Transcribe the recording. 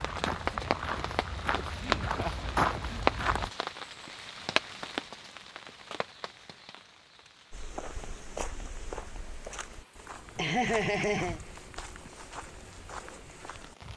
(no speech)